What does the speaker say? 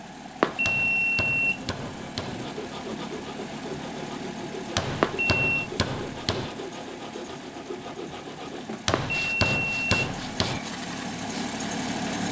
(no speech)